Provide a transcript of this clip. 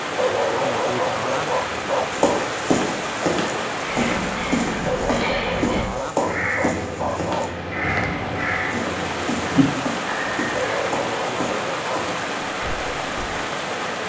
(no speech)